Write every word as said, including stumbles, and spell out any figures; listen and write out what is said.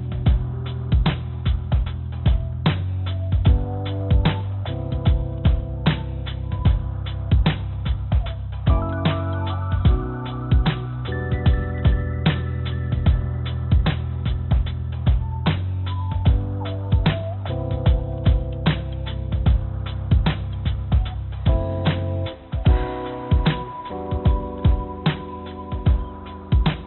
(no speech)